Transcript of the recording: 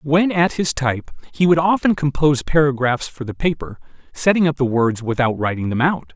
When at his type, he would often compose paragraphs for the paper, setting up the words without writing them out.